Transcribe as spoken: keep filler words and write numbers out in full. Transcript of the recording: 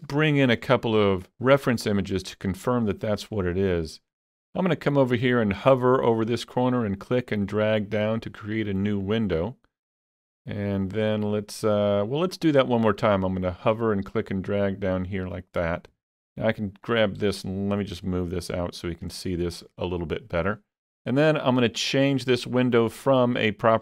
bring in a couple of reference images to confirm that that's what it is. I'm going to come over here and hover over this corner and click and drag down to create a new window. And then let's, uh, well, let's do that one more time. I'm going to hover and click and drag down here like that. Now I can grab this and let me just move this out so we can see this a little bit better. And then I'm going to change this window from a property